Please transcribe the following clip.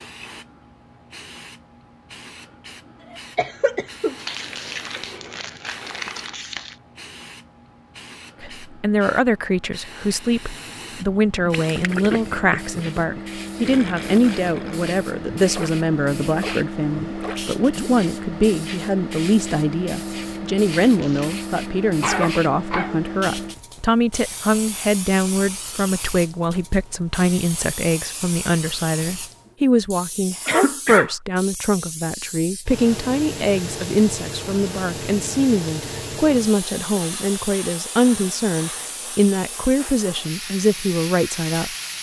And there are other creatures who sleep the winter away in little cracks in the bark. He didn't have any doubt whatever that this was a member of the blackbird family, but which one it could be he hadn't the least idea. Jenny Wren will know, thought Peter, and scampered off to hunt her up. Tommy Tit hung head downward from a twig while he picked some tiny insect eggs from the underside of it. He was walking head first down the trunk of that tree, picking tiny eggs of insects from the bark and seemingly quite as much at home and quite as unconcerned in that queer position as if he were right side up.